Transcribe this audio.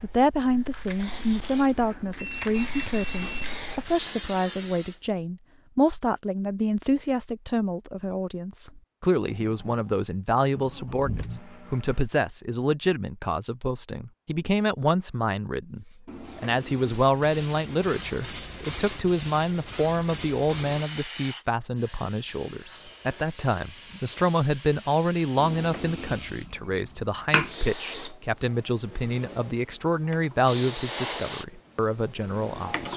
But there behind the scenes, in the semi-darkness of screens and curtains, a fresh surprise awaited Jane, more startling than the enthusiastic tumult of her audience. Clearly he was one of those invaluable subordinates, whom to possess is a legitimate cause of boasting. He became at once mind-ridden, and as he was well-read in light literature, it took to his mind the form of the old man of the sea fastened upon his shoulders. At that time, Nostromo had been already long enough in the country to raise to the highest pitch Captain Mitchell's opinion of the extraordinary value of his discovery, or of a general officer.